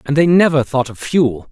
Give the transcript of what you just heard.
and they never thought of fuel.